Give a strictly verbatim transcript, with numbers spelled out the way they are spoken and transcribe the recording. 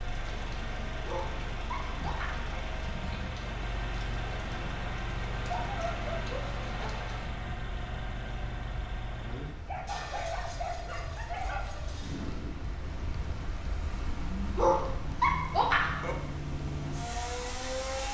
(no speech)